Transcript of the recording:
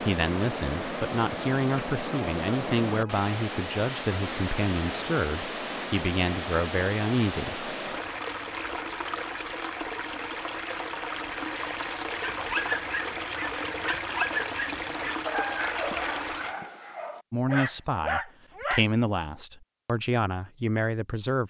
He then listened, but not hearing or perceiving anything whereby he could judge that his companions stirred, he began to grow very uneasy. Mourning a spy came in the last. Morgiana, you marry the preserver